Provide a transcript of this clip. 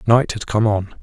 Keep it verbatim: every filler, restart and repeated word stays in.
Night had come on.